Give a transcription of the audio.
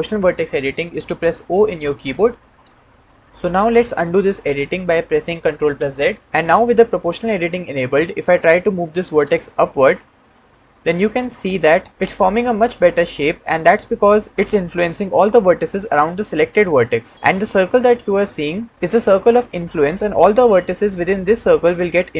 Motion vertex editing is to press O in your keyboard. So now let's undo this editing by pressing Ctrl+Z, and now with the proportional editing enabled, if I try to move this vertex upward, then you can see that it's forming a much better shape, and that's because it's influencing all the vertices around the selected vertex. And the circle that you are seeing is the circle of influence, and all the vertices within this circle will get